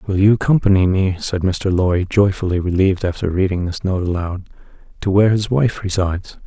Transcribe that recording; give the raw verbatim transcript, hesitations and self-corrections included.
"Will you accompany me," said Mister Lloyd, joyfully relieved after reading this note aloud, "to where his wife resides?